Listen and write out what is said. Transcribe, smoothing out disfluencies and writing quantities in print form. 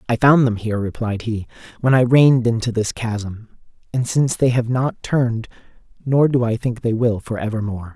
"I found them here," replied he, "when I reined into this chasm, and since they have not turned, nor do I think they will for evermore."